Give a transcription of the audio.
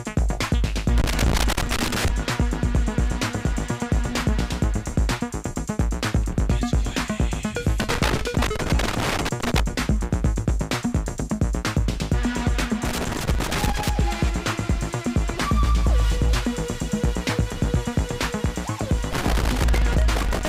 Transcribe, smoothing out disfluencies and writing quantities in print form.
(no speech)